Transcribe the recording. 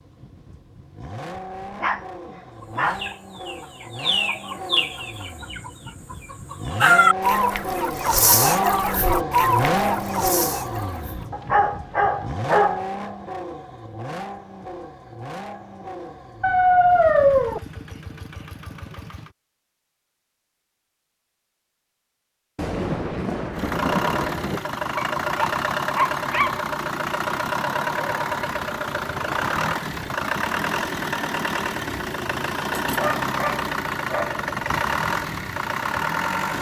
(no speech)